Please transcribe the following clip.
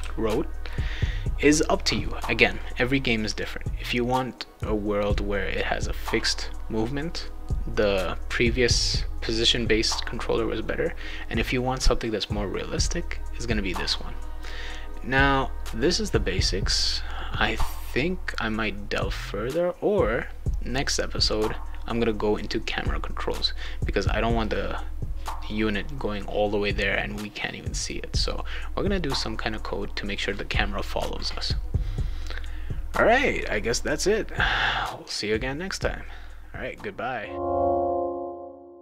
wrote is up to you. Again, every game is different. If you want a world where it has a fixed movement, the previous position-based controller was better, and if you want something that's more realistic, it's going to be this one. Now, this is the basics. I think I might delve further, or next episode I'm going to go into camera controls, because I don't want the unit going all the way there and we can't even see it. So we're going to do some kind of code to make sure the camera follows us. Alright, I guess that's it. We'll see you again next time. Alright, goodbye.